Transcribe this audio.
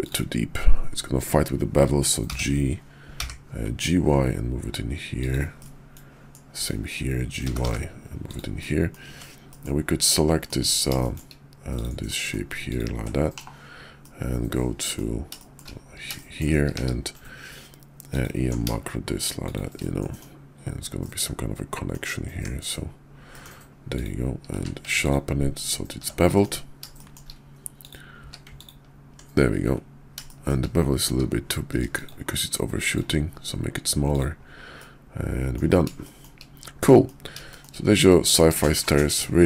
bit too deep. It's gonna fight with the bevel, so G, GY, and move it in here. Same here, GY, and move it in here. And we could select this this shape here like that, and go to here and EM macro this like that, you know. And it's gonna be some kind of a connection here. So there you go, and sharpen it so that it's beveled. There we go. And the bevel is a little bit too big because it's overshooting, so make it smaller. And we're done. Cool. So there's your sci-fi stairs. Really